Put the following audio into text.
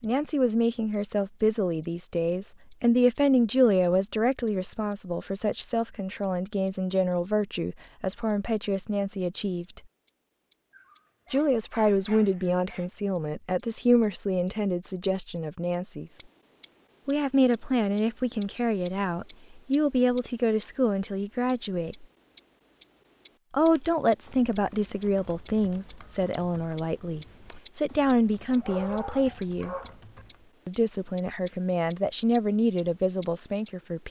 Nancy was making herself busily these days, and the offending Julia was directly responsible for such self-control and gains in general virtue as poor impetuous Nancy achieved. Julia's pride was wounded beyond concealment at this humorously intended suggestion of Nancy's. "We have made a plan, and if we can carry it out, you will be able to go to school until you graduate." "Oh, don't let's think about disagreeable things," said Eleanor lightly. "Sit down and be comfy, and I'll play for you." Discipline at her command that she never needed a visible spanker for